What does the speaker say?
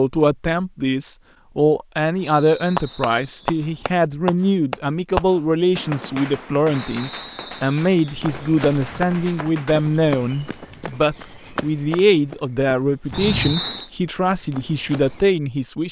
to attempt this or any other enterprise till he had renewed amicable relations with the Florentines and made his good understanding with them known; but with the aid of their reputation he trusted he should attain his wishes.